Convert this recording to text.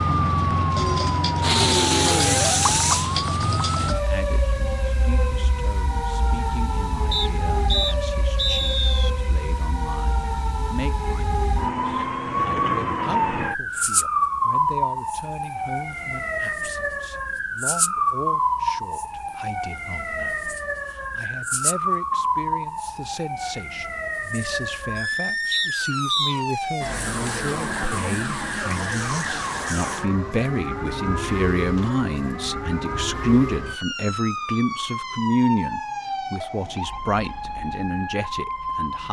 Returning home from an absence, long or short, I did not know. I had never experienced the sensation. Mrs. Fairfax received me with her usual plain friendliness. Not been buried with inferior minds and excluded from every glimpse of communion with what is bright and energetic and